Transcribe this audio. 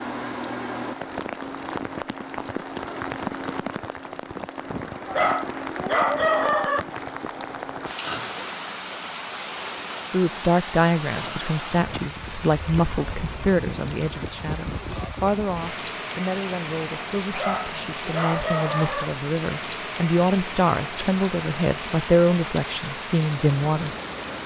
Through its dark diagrams between statues that stood like muffled conspirators on the edge of its shadow. Farther off, the meadowland rolled a silver-capped tissue to the mantling of mist above the river, and the autumn stars trembled overhead like their own reflections seen in dim water.